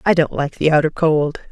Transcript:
I don't like the outer cold.